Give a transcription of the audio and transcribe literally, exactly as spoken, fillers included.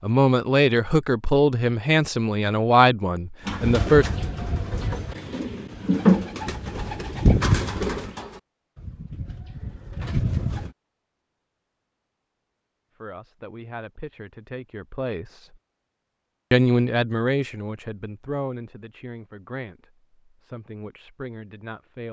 A moment later, Hooker pulled him handsomely on a wide one, and the first for us that we had a pitcher to take your place. Genuine admiration which had been thrown into the cheering for Grant, something which Springer did not fail